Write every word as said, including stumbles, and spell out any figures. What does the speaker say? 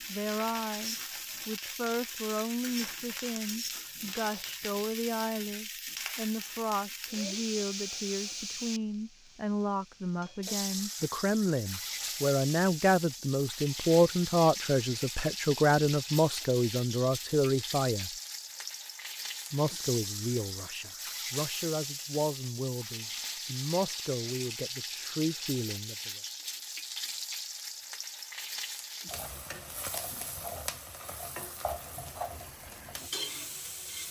Their eyes, which first were only misty thin, gushed over the eyelids, and the frost congealed the tears between, and locked them up again. The Kremlin, where are now gathered the most important art treasures of Petrograd and of Moscow, is under artillery fire. Moscow is real Russia. Russia as it was and will be. In Moscow we will get the true feeling of the Russia.